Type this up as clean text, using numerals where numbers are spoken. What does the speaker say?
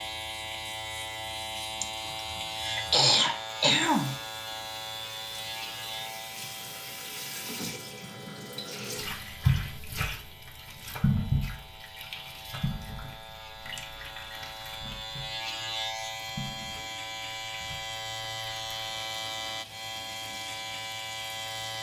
(no speech)